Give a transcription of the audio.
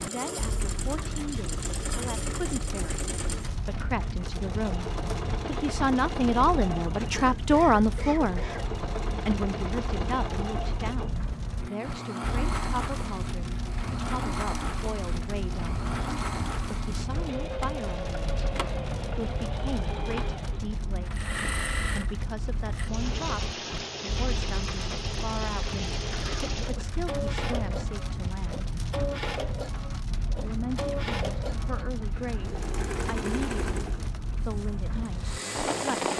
Then, after 14 days, Colette couldn't bear it, but crept into the room. But he saw nothing at all in there but a trap door on the floor. And when he lifted it up and looked down, there stood a great copper cauldron, which bubbled up and boiled way down. But he saw no fire under it, so it became a great deep lake. And because of that one drop, the horse found himself far out in it, but still he swam safe to land. The lamented her early grave, I immediately, though late at night, left